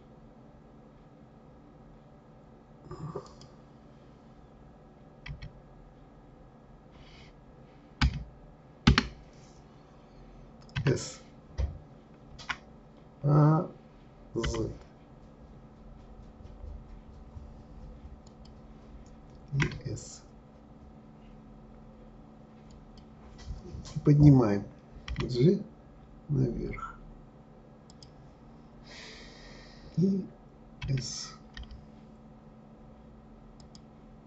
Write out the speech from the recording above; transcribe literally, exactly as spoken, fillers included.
Yes. A, Z. И S. И поднимаем G наверх. И S.